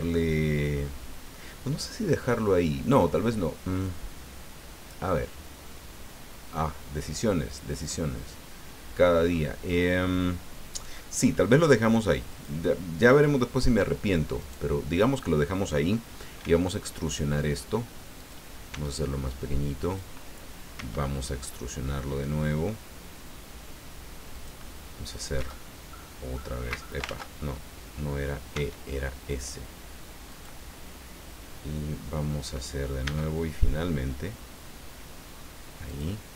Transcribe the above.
No sé si dejarlo ahí. No, tal vez no. A ver. Decisiones. Cada día. Sí, tal vez lo dejamos ahí. Ya veremos después si me arrepiento. Pero digamos que lo dejamos ahí. Y vamos a extrusionar esto. Vamos a hacerlo más pequeñito. Vamos a extrusionarlo de nuevo. Vamos a hacer otra vez. Epa, no era E, era S. Y vamos a hacer de nuevo y finalmente ahí